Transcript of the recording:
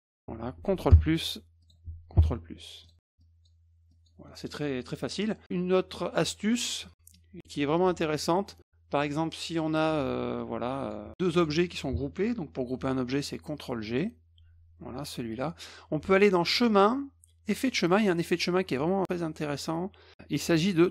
Voilà, CTRL+, CTRL+. Voilà, c'est très facile. Une autre astuce qui est vraiment intéressante, par exemple si on a voilà, deux objets qui sont groupés, donc pour grouper un objet c'est CTRL-G, voilà celui-là. On peut aller dans chemin, effet de chemin, il y a un effet de chemin qui est vraiment très intéressant. Il s'agit de